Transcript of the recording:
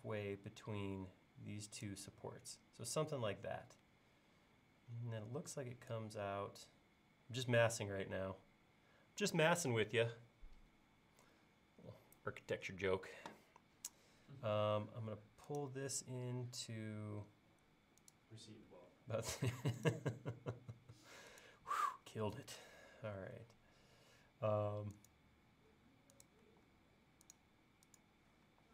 halfway between these two supports. So something like that. And then it looks like it comes out. I'm just massing right now. Just massing with you. Architecture joke. I'm going to pull this into receive block. Killed it. All right.